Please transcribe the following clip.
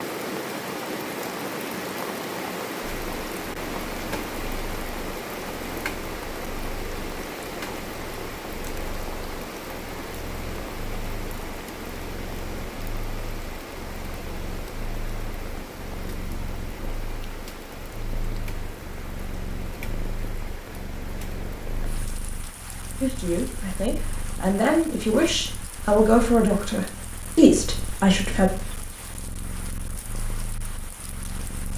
You, I think, and then, if you wish, I will go for a doctor. East, I should have.